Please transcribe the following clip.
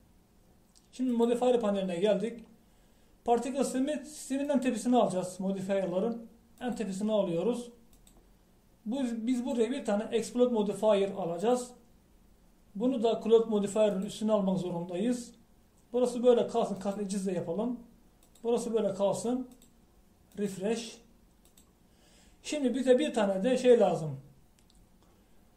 Şimdi modifier paneline geldik. Particles sistemin en tepesini alacağız. Modifier'ların en tepesini alıyoruz. Biz buraya bir tane explode modifier alacağız. Bunu da cloud modifier'ın üstüne almak zorundayız. Burası böyle kalsın. Katlayıcı da yapalım. Burası böyle kalsın. Refresh. Şimdi bize bir tane de şey lazım.